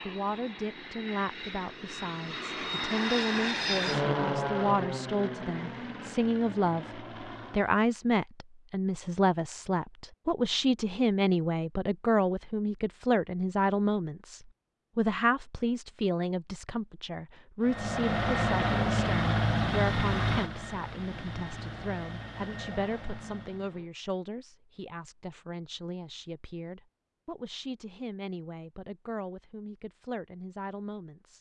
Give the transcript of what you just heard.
The water dipped and lapped about the sides. The tender woman's voice across the water stole to them, singing of love. Their eyes met, and Mrs. Levice slept. What was she to him, anyway, but a girl with whom he could flirt in his idle moments? With a half-pleased feeling of discomfiture, Ruth seated herself in the stern, whereupon Kemp sat in the contested throne. "Hadn't you better put something over your shoulders?" he asked deferentially as she appeared. What was she to him, anyway, but a girl with whom he could flirt in his idle moments?